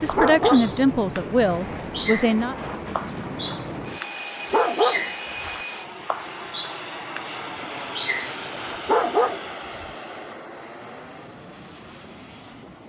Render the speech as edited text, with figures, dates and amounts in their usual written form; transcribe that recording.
This production of dimples at will was a not